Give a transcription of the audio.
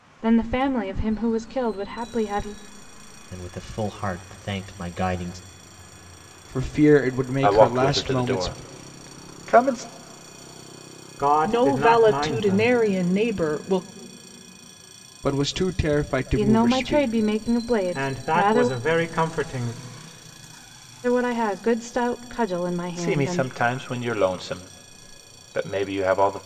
Then the family of him who was killed would happily have you. And with a full heart thanked my guidings. For fear it would make her last moments. Come and... God no valetudinarian neighbor will... But was too terrified to move. Even though my trade be making of blades. And that was a very comforting... Rather would I have a good stout cudgel in my hand. See me sometimes when you're lonesome. But maybe you have all the